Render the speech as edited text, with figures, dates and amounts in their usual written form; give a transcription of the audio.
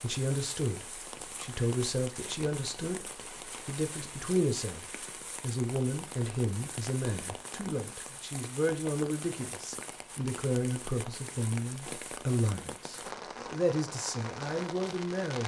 And she understood. She told herself that she understood the difference between herself as a woman and him as a man. Too late. She was verging on the ridiculous in declaring her purpose of forming an alliance. That is to say, I am going to marry